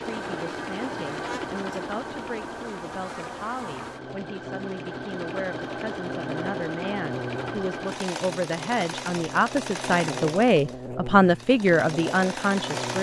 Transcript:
tree he was planting and was about to break through the belt of holly when he suddenly became aware of the presence of another man who was looking over the hedge on the opposite side of the way upon the figure of the unconscious